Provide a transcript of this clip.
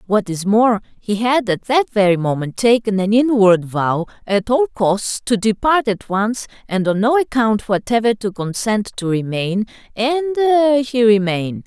What is more, he had at that very moment taken an inward vow at all costs to depart at once and on no account whatever to consent to remain, and he remained.